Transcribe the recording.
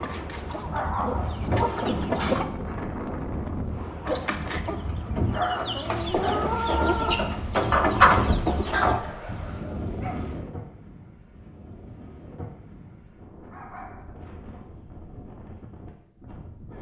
(no speech)